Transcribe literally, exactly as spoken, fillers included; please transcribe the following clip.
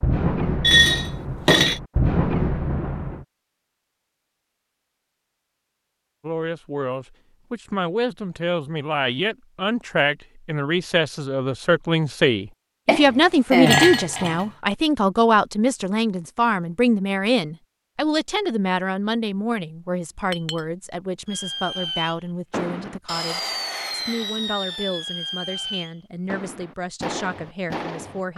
Glorious worlds, which my wisdom tells me lie yet untracked in the recesses of the circling sea. If you have nothing for me to do just now, I think I'll go out to Mister Langdon's farm and bring the mare in. I will attend to the matter on Monday morning, were his parting words, at which Missus Butler bowed and withdrew into the cottage, threw one dollar bills in his mother's hand, and nervously brushed a shock of hair from his forehead.